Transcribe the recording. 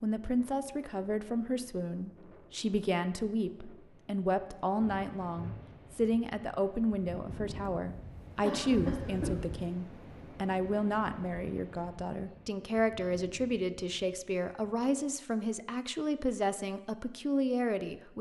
When the princess recovered from her swoon, she began to weep, and wept all night long, sitting at the open window of her tower. "I choose," answered the king, "and I will not marry your goddaughter." The character is attributed to Shakespeare arises from his actually possessing a peculiarity